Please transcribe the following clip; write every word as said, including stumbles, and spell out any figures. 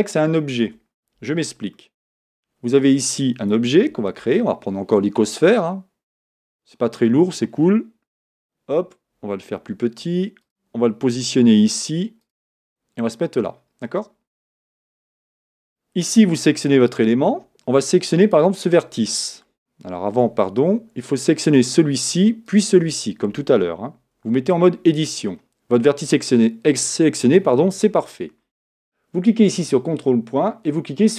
c'est un objet. Je m'explique. Vous avez ici un objet qu'on va créer. On va reprendre encore l'icosphère. Hein. C'est pas très lourd, c'est cool. Hop, on va le faire plus petit. On va le positionner ici. Et on va se mettre là. D'accord? Ici, vous sélectionnez votre élément. On va sélectionner par exemple ce vertice. Alors avant, pardon, il faut sélectionner celui-ci, puis celui-ci, comme tout à l'heure. Hein. Vous mettez en mode édition. Votre vertice sélectionné, sélectionné pardon, c'est parfait. Vous cliquez ici sur contrôle point et vous cliquez sur